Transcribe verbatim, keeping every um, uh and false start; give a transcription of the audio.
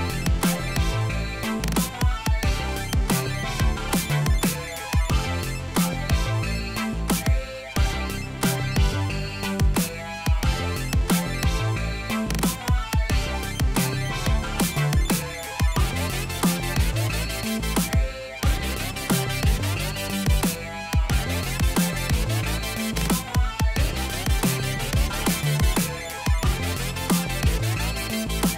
(no speech)